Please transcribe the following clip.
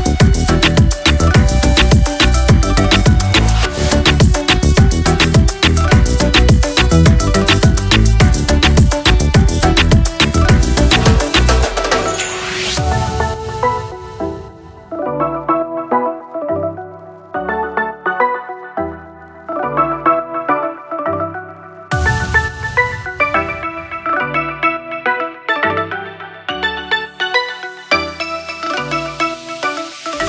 (no speech)